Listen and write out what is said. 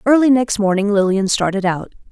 Early next morning, Lillian started out.